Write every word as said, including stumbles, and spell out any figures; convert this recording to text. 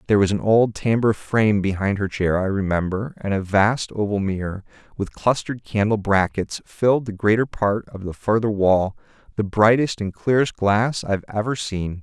There was an old tambour frame behind her chair, I remember, and a vast oval mirror with clustered candle brackets filled the greater part of the further wall, the brightest and clearest glass I've ever seen.